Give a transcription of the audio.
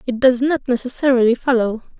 It does not necessarily follow